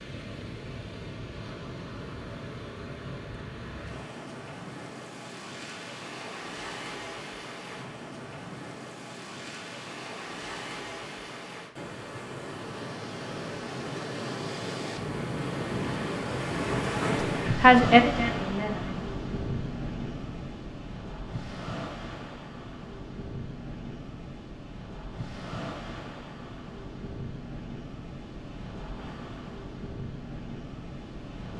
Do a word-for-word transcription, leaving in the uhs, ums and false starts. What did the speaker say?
Has evidently met him.